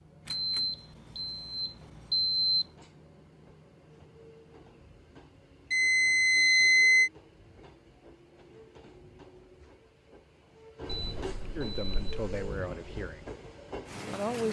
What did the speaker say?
Them until they were out of hearing. It always